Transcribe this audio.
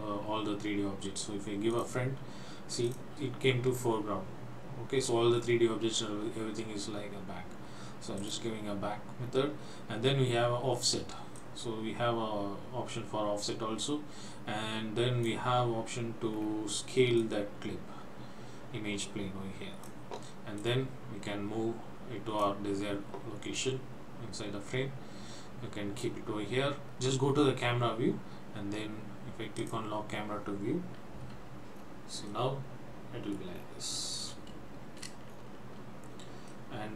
all the 3D objects. So if I give a front, see, it came to foreground. Okay, so all the 3D objects, everything is like a back. So I'm just giving a back method, and then we have an offset. So we have a option for offset also, and then we have option to scale that clip image plane over here, and then we can move it to our desired location inside the frame. You can keep it over here. Just go to the camera view, and then if I click on lock camera to view, so now it will be like this.